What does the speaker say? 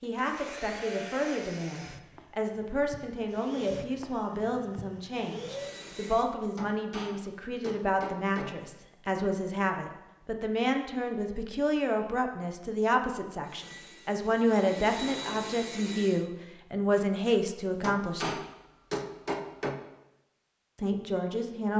He half expected a further demand. As the purse contained only a few small bills and some change, the bulk of his money being secreted about the mattress, as was his habit. But the man turned with peculiar abruptness to the opposite section, as one who had a definite object in view and was in haste to accomplish it. St. George's, Hanover,